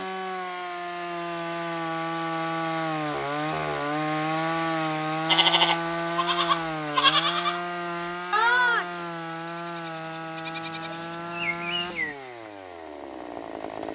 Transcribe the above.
(no speech)